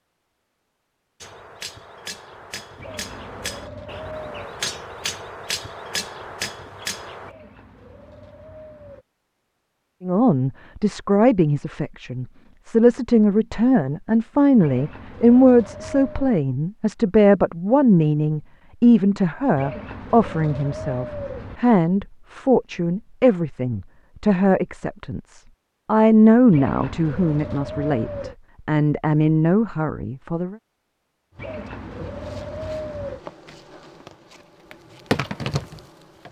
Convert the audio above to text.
On, describing his affection, soliciting a return, and finally, in words so plain as to bear but one meaning, even to her, offering himself, hand, fortune, everything, to her acceptance. I know now to whom it must relate, and am in no hurry for the rest.